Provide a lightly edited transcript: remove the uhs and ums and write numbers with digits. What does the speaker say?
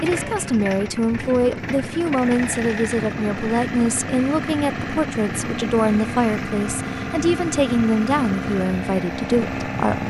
It is customary to employ the few moments of a visit of mere politeness in looking at the portraits which adorn the fireplace, and even taking them down if you are invited to do it. Our